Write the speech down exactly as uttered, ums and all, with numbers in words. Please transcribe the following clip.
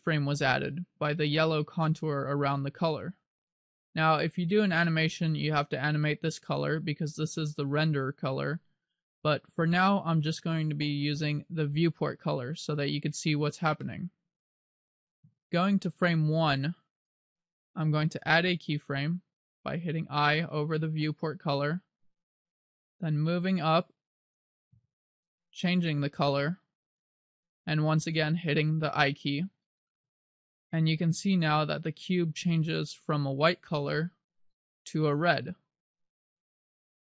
frame was added by the yellow contour around the color. Now if you do an animation, you have to animate this color because this is the render color, but for now I'm just going to be using the viewport color so that you can see what's happening. Going to frame one, I'm going to add a keyframe by hitting I over the viewport color, then moving up, changing the color, and once again hitting the I key. And you can see now that the cube changes from a white color to a red.